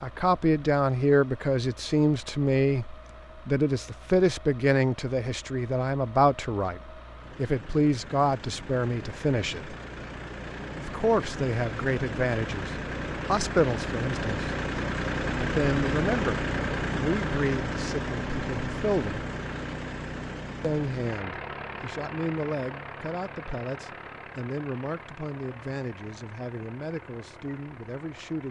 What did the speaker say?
I copy it down here because it seems to me that it is the fittest beginning to the history that I am about to write, if it please God to spare me to finish it. Of course they have great advantages. Hospitals, for instance. But then remember, we breed the sick people who fill them. Young hand, he shot me in the leg, cut out the pellets, and then remarked upon the advantages of having a medical student with every shooting